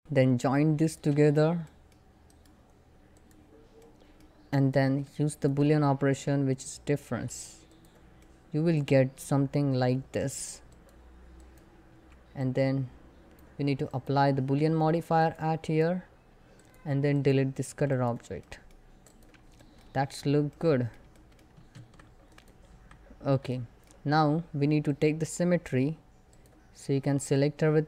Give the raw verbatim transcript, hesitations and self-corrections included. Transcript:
then join this together, and then use the Boolean operation, which is difference. You will get something like this, and then you need to apply the Boolean modifier at here, and then delete this cutter object. That's look good. Okay, now we need to take the symmetry, so you can select everything